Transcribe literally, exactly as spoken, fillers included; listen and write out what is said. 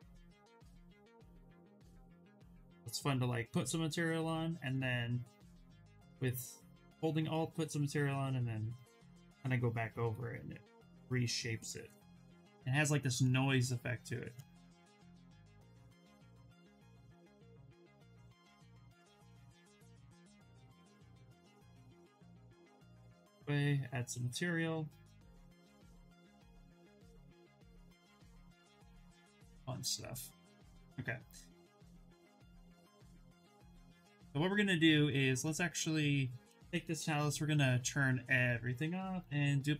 It's fun to like put some material on, and then with holding Alt, put some material on, and then kind of go back over it, and it reshapes it. It has like this noise effect to it. Way, add some material. Fun stuff. Okay. So what we're going to do is, let's actually take this chalice, we're going to turn everything off and duplicate